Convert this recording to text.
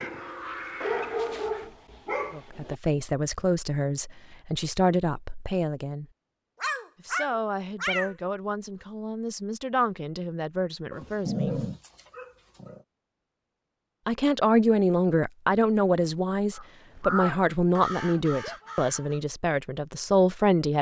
Look at the face that was close to hers, and she started up, pale again. If so, I had better go at once and call on this Mr. Donkin to whom the advertisement refers me. I can't argue any longer. I don't know what is wise, but my heart will not let me do it. Less of any disparagement of the sole friend he had